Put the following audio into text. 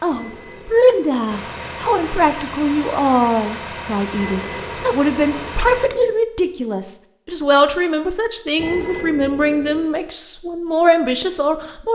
"Oh, Linda, how impractical you are!" cried Edith. "That would have been perfectly ridiculous. It is well to remember such things if remembering them makes one more ambitious or more